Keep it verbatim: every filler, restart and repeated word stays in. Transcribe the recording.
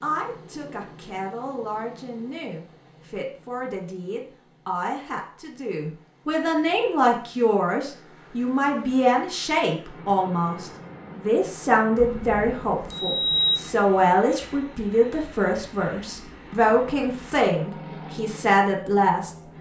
I took a kettle large and new, fit for the deed I had to do. With a name like yours, you might be any shape, almost." This sounded very hopeful, so Alice repeated the first verse. "Provoking thing," he said at last.